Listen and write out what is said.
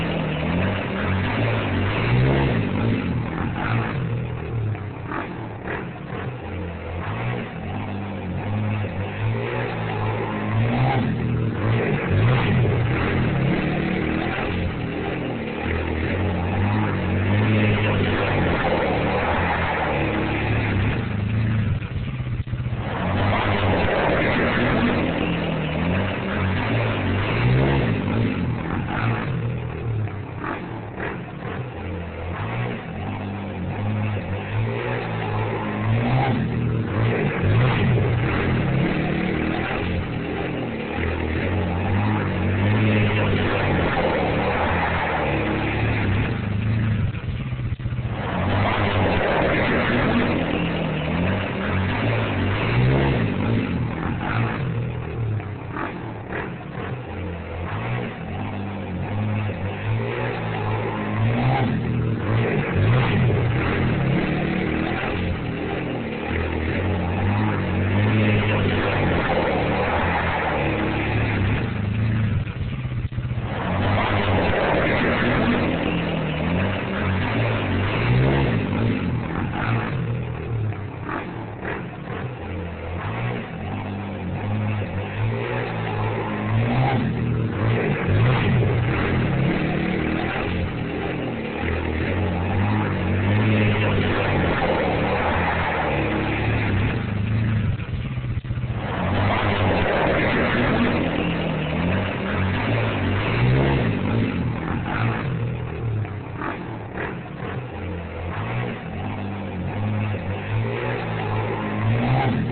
(no speech)